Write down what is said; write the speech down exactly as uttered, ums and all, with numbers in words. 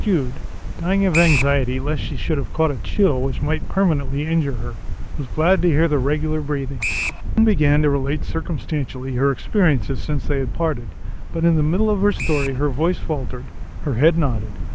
Jude, dying of anxiety lest she should have caught a chill which might permanently injure her, was glad to hear the regular breathing, and began to relate circumstantially her experiences since they had parted, but in the middle of her story her voice faltered, her head nodded,